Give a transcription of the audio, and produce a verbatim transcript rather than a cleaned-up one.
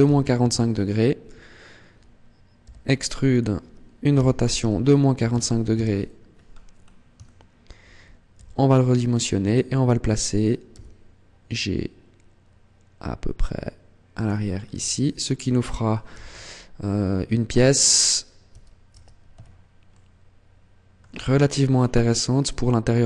de moins quarante-cinq degrés, extrude une rotation de moins quarante-cinq degrés, on va le redimensionner et on va le placer G à peu près à l'arrière ici, ce qui nous fera euh, une pièce relativement intéressante pour l'intérieur